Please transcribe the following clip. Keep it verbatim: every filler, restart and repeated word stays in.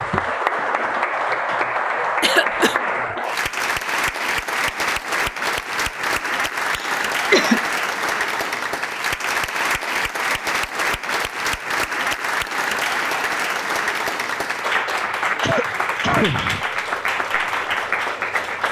(no speech)